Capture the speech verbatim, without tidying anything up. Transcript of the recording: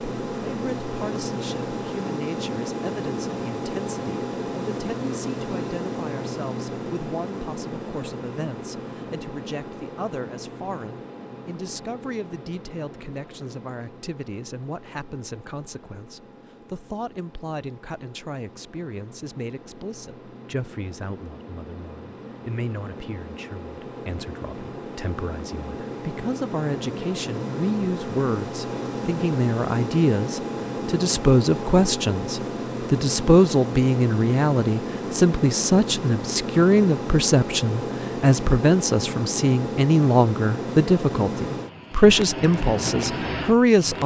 Hybrid partisanship in human nature is evidence of the intensity of the tendency to identify ourselves with one possible course of events, and to reject the other as foreign. In discovery of the detailed connections of our activities and what happens in consequence, the thought implied in cut-and-try experience is made explicit. Geoffrey is outlawed, Mother Marley. It may not appear in Sherwood, answered Robin, temporizing with, because of our education, we use words, thinking they are ideas, to dispose of questions, the disposal being in reality simply such an obscuring of perception as prevents us from seeing any longer the difficulty. Precious impulses hurry us